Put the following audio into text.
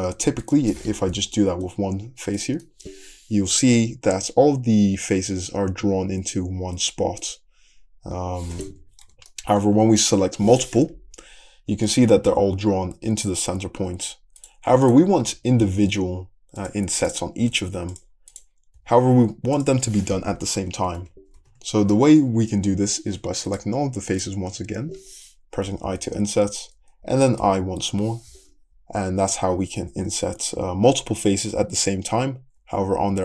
typically, if I just do that with one face here, you'll see that all the faces are drawn into one spot. However, when we select multiple, you can see that they're all drawn into the center point. However, we want individual insets on each of them. However, we want them to be done at the same time. So the way we can do this is by selecting all of the faces once again, pressing I to inset, and then I once more. And that's how we can inset multiple faces at the same time, however on their